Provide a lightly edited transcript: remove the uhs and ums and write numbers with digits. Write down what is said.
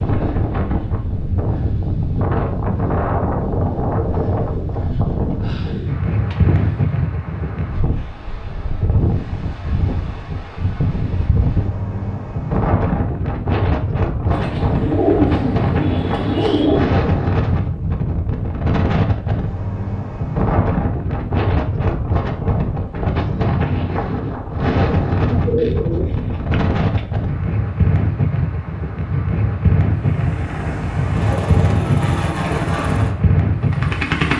(no speech)